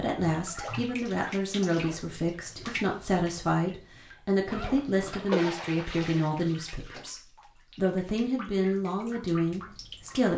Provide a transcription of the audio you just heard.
But at last even the Rattlers and Robys were fixed, if not satisfied, and a complete list of the ministry appeared in all the newspapers. Though the thing had been long a doing, still